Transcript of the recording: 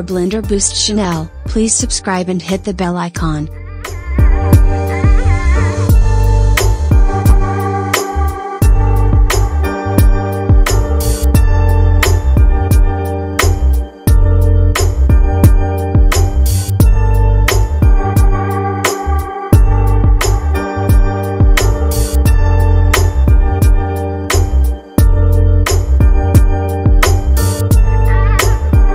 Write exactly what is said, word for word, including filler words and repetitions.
Blender Boost channel, please subscribe and hit the bell icon.